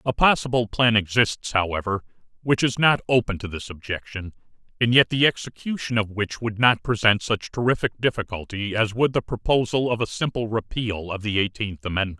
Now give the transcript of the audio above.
A possible plan exists, however, which is not open to this objection, and yet the execution of which would not present such terrific difficulty as would the proposal of a simple repeal of the 18th Amendment.